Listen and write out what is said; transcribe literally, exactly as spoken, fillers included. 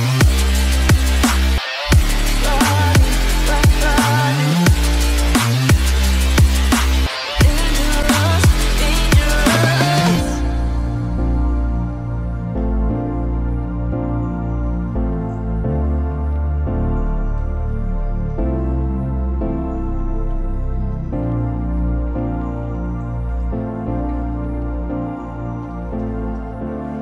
(no speech)